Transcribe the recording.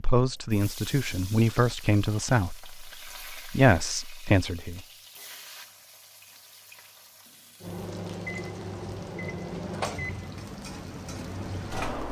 posed to the institution when you first came to the South?" "Yes," answered he.